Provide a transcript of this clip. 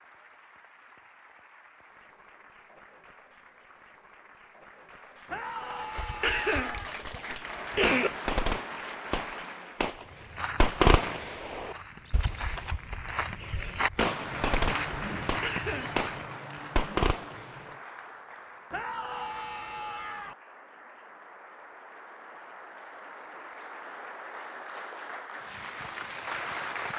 (no speech)